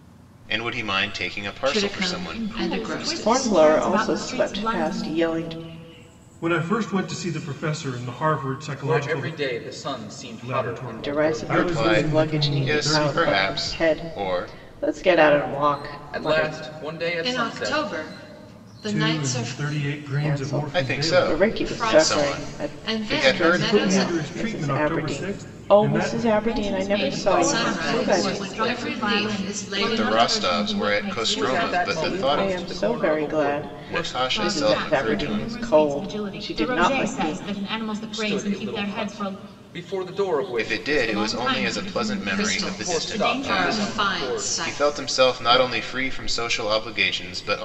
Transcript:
And would he mind taking a parcel for someone? Hornblower also swept past, yelling. When I first went to see the professor in the Harvard Psychological... Every day the sun seemed hotter. Derisively moving luggage and yes, perhaps. Head. Or... Let's get out and walk. At last, one day at sunset. In October, the nights are 38 grains of morphine. I think so. But Ricky was suffering. And then Mrs. Aberdeen. Oh, Mrs. Aberdeen, I never saw you. So glad you But the Rostovs were at Kostroma, but the thought of... I am so very glad. Mrs. Aberdeen is cold. She did not like me. Before the door of which if it did, it was only as a pleasant memory of the distant past. He felt himself not only free from social obligations, but